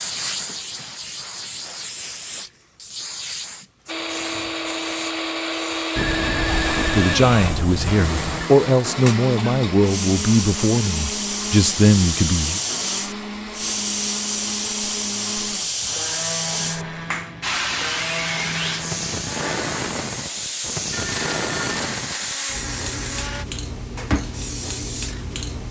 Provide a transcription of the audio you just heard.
For the giant who is here, or else no more of my world will be before me. Just then you could be.